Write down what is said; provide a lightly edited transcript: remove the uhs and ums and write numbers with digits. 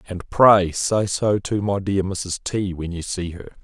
and pray say so to my dear Mrs. T when you see her.